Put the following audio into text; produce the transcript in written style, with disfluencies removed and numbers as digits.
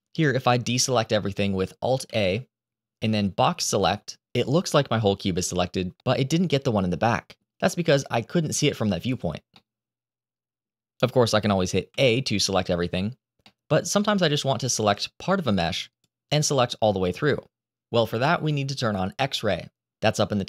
Here, if I deselect everything with Alt-A and then box select, it looks like my whole cube is selected, but it didn't get the one in the back. That's because I couldn't see it from that viewpoint. Of course, I can always hit A to select everything, but sometimes I just want to select part of a mesh and select all the way through. Well, for that, we need to turn on X-Ray. That's up in the